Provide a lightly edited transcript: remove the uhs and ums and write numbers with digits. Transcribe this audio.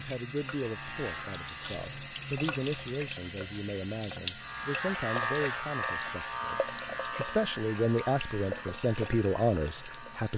had a good deal of sport out of the scout. For these initiations, as you may imagine, were sometimes very comical spectacles, especially when the aspirant for centipedal honors happened